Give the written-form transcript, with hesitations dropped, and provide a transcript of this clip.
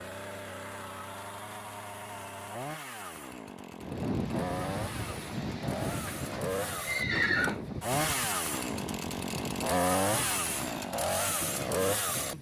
(no speech)